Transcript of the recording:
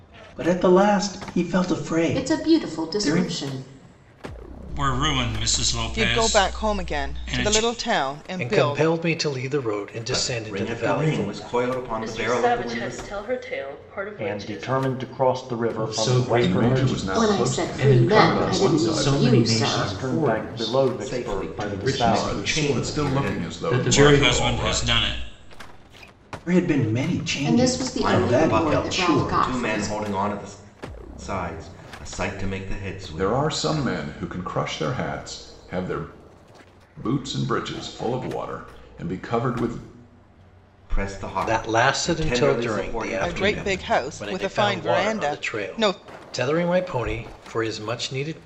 But at the last, he felt afraid. It's a beautiful description. We're ruined, Mrs. Lopez. He'd go back home again, to the little town, and build. Compelled me to leave the road and descend into the valley. Ring was coiled upon the barrel of the window, has tell her tale, part of and determined to cross the river from the western edge. When I said free men, I didn't mean you, sir. Turned back below Vicksburg by the south. Still looking as though your husband has done it. There had been many changes. And this was the only reward that Ralph got. 2 men holding on at the sides. A sight to make the head swim. There are some men who can crush their hats, have their boots and breeches full of water, and be covered with... Press the hot. That lasted until during the afternoon. A great big house with a fine veranda. No. Tethering my pony for his much-needed